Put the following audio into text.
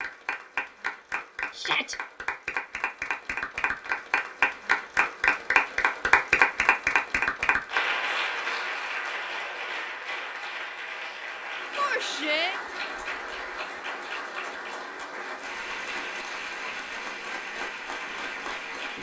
Shit. More shit.